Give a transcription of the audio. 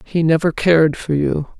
He never cared for you.